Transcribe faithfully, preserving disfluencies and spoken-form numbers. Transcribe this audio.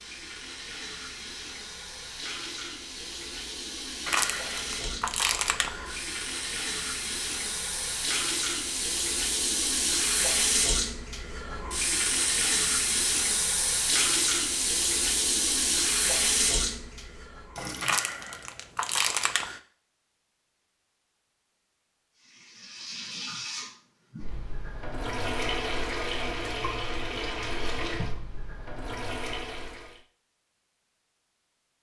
(no speech)